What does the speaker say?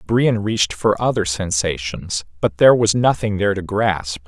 Brian reached for other sensations, but there was nothing there to grasp.